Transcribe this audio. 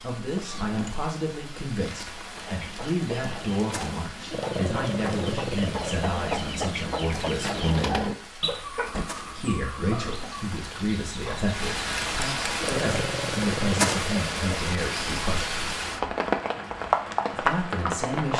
Of this I am positively convinced, and leave that door unlocked, as I never wish again to set eyes on such a worthless woman. Here, Rachel, who was grievously affected, passed forever in the presence of him who dared to be questioned. After Sammy